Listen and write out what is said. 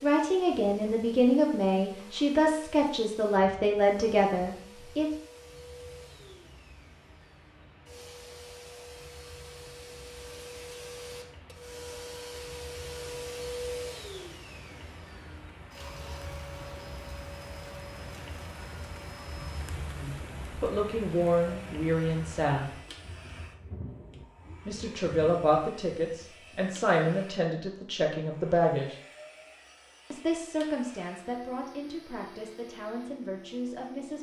Writing again in the beginning of May, she thus sketches the life they led together. But looking worn, weary, and sad. Mr. Travilla bought the tickets, and Simon attended to the checking of the baggage. It was this circumstance that brought into practice the talents and virtues of Mrs.